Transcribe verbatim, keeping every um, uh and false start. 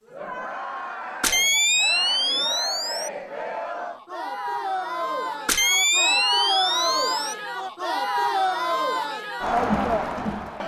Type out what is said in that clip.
Surprise!